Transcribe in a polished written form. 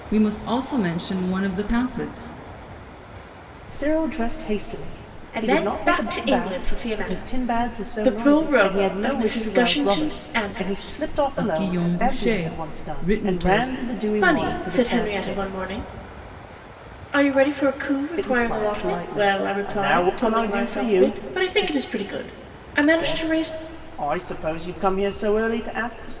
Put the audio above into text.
We must also mention one of the pamphlets. Cyril dressed hastily. And then back to England for fear because Tinbad's is so noisy that he had no wish to rouse Robert, and he slipped off alone as Evelyn had once done, and ran to the dewy wine to the said Henrietta one morning. Are you ready for a coup requiring a lot of me? Well, I replied, what can I do for you? But I think it is pretty good. I managed to raise... I suppose you've come here so early to ask for